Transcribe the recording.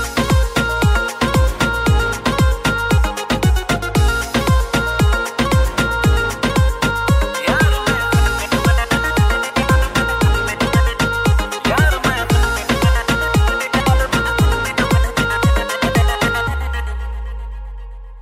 (no speech)